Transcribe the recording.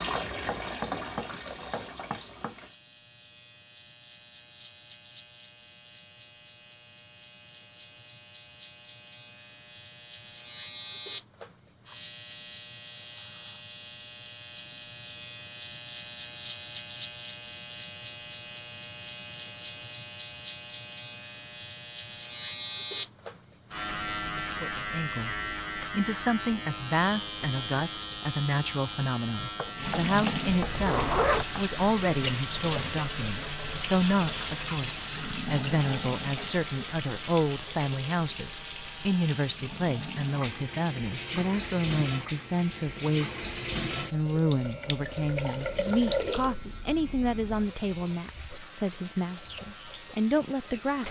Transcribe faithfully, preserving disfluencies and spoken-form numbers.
Into something as vast and august as a natural phenomenon. The house in itself was already an historic document, though not, of course, as venerable as certain other old family houses in University Place and Lower Fifth Avenue. But after a moment, the sense of waste and ruin overcame him. "Meat, coffee, anything that is on the table now," said his master, "and don't let the grass